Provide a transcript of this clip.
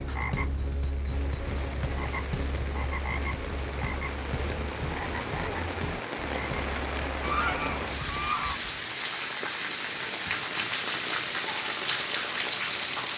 (no speech)